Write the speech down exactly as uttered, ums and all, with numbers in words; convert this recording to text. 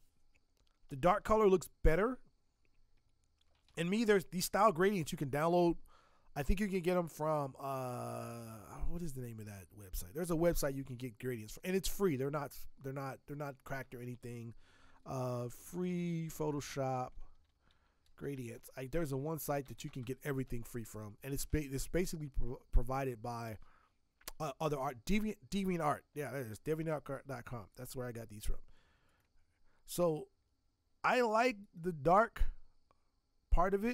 The dark color looks better. And me, there's these style gradients you can download. I think you can get them from, uh, what is the name of that website? There's a website you can get gradients from, and it's free. They're not, they're not, they're not cracked or anything. Uh, free Photoshop gradients. I, there's a one site that you can get everything free from, and it's ba it's basically pro provided by uh, other art, Deviant, Deviant Art. Yeah, there it is, deviant art dot com. That's where I got these from. So I like the dark part of it.